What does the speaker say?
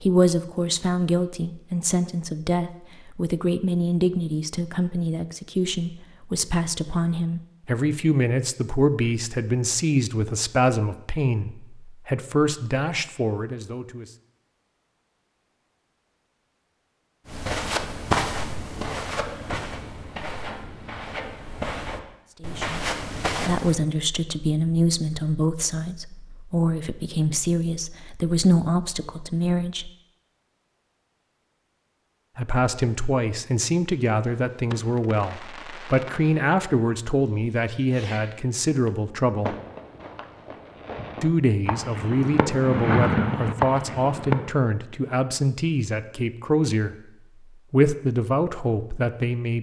He was, of course, found guilty and sentenced of death, with a great many indignities to accompany the execution, was passed upon him. Every few minutes the poor beast had been seized with a spasm of pain, had first dashed forward as though to escape. That was understood to be an amusement on both sides, or if it became serious, there was no obstacle to marriage. I passed him twice and seemed to gather that things were well, but Crean afterwards told me that he had had considerable trouble. 2 days of really terrible weather, our thoughts often turned to absentees at Cape Crozier, with the devout hope that they may